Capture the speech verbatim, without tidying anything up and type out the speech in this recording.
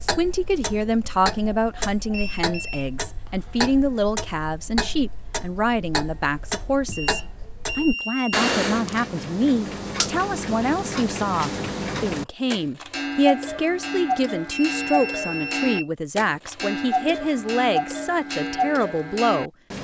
Squinty could hear them talking about hunting the hens' eggs, and feeding the little calves and sheep, and riding on the backs of horses. "I'm glad that did not happen to me. Tell us what else you saw." In came. He had scarcely given two strokes on a tree with his axe when he hit his leg such a terrible blow